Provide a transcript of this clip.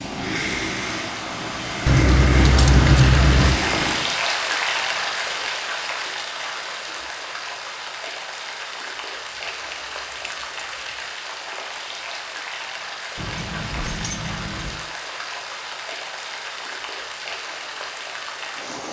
(no speech)